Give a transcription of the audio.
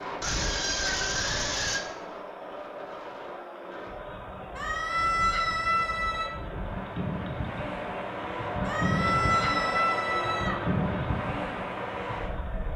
(no speech)